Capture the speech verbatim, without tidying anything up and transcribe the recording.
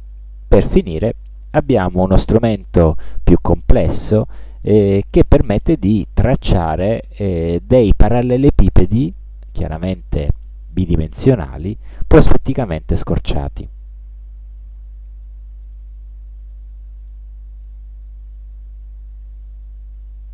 per finire abbiamo uno strumento più complesso eh, che permette di tracciare eh, dei parallelepipedi, chiaramente bidimensionali, prospetticamente scorciati.